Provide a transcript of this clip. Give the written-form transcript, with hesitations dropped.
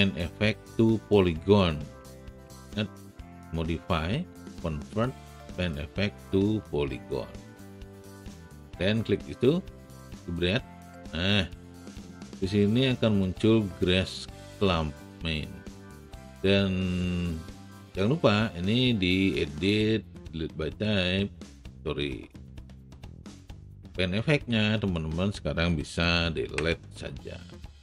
and effect to polygon. At modify, convert pen effect to polygon. Dan klik itu, jebret. Nah, di sini akan muncul grass clump main. Dan jangan lupa ini diedit, delete by type, pen effect-nya teman-teman sekarang bisa delete saja.